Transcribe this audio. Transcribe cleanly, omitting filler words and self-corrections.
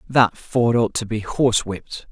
That Ford ought to be horsewhipped.